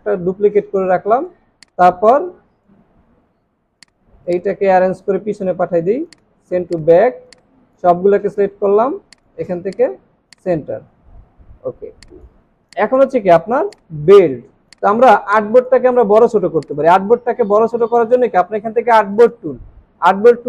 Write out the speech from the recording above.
একটা ডুপ্লিকেট করে রাখলাম, তারপর এইটাকে অ্যারেঞ্জ করে পিছনে পাঠিয়ে দিই, সেন্ড টু ব্যাক, সবগুলোকে সিলেক্ট করলাম, এখান থেকে সেন্টার। ওকে, এখন হচ্ছে কি আপনার বেল্ট। তো আমরা আর্টবোর্ডটাকে আমরা বড় ছোট করতে পারি। আর্টবোর্ডটাকে বড় ছোট করার জন্য কি আপনি এখান থেকে আর্টবোর্ড টুল